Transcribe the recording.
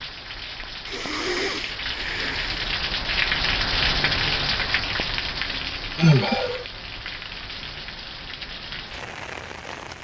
(no speech)